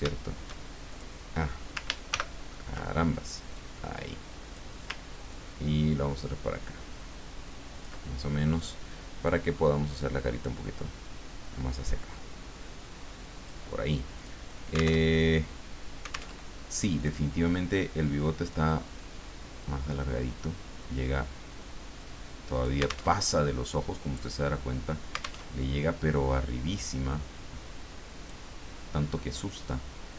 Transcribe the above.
¿cierto? Carambas. Ahí. Y lo vamos a traer para acá. Más o menos. Para que podamos hacer la carita un poquito más hacia acá. Por ahí. Sí, definitivamente el bigote está más alargadito. Llega, todavía pasa de los ojos, como usted se dará cuenta. Le llega pero arribísima. Tanto que asusta.